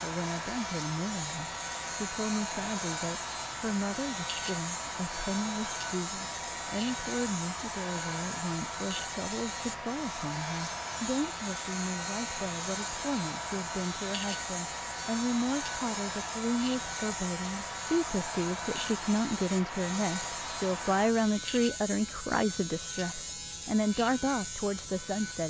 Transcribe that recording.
But when I got here to Maryland, she told me sadly that her mother was born a penniless fool, and implored me to go away at once, lest troubles should fall upon her. Then Elsie knew right well what a torment she had been to her husband, and remorse taught her the gloomiest forebodings. She perceived that she could not get into her nest. She will fly around the tree uttering cries of distress, and then dart off towards the sunset